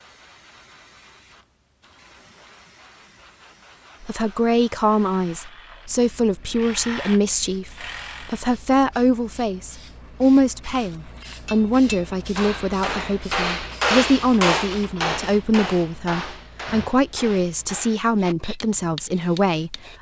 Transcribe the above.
Of her grey, calm eyes, so full of purity and mischief, of her fair oval face, almost pale, and wonder if I could live without the hope of her. It was the honour of the evening to open the ball with her, and quite curious to see how men put themselves in her way,